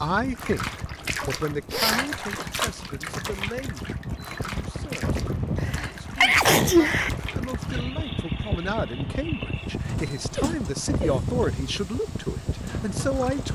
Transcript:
I think that when the cow takes precedence of the lane, the most delightful promenade in Cambridge, it is time the city authorities should look to it, and so I